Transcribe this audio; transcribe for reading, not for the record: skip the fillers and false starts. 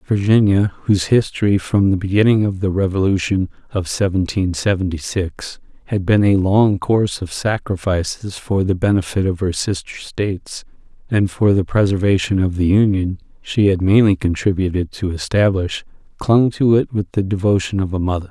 Virginia, whose history from the beginning of the Revolution of 1776 had been a long course of sacrifices for the benefit of her sister states and for the preservation of the Union she had mainly contributed to establish, clung to it with the devotion of a mother.